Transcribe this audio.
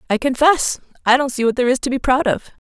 I confess, I don't see what there is to be proud of.